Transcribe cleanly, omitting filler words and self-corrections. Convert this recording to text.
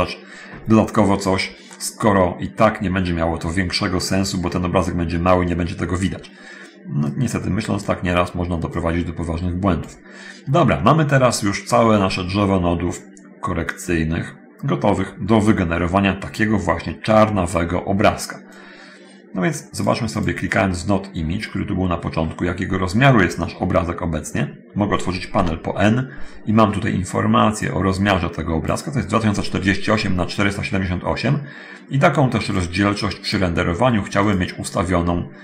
dodatkowo coś, skoro i tak nie będzie miało to większego sensu, bo ten obrazek będzie mały i nie będzie tego widać. No, niestety, myśląc tak nieraz można doprowadzić do poważnych błędów. Dobra, mamy teraz już całe nasze drzewo nodów korekcyjnych gotowych do wygenerowania takiego właśnie czarnawego obrazka. No więc zobaczmy sobie, klikając w Node Image, który tu był na początku, jakiego rozmiaru jest nasz obrazek obecnie. Mogę otworzyć panel po N i mam tutaj informację o rozmiarze tego obrazka. To jest 2048×478 i taką też rozdzielczość przy renderowaniu chciałbym mieć ustawioną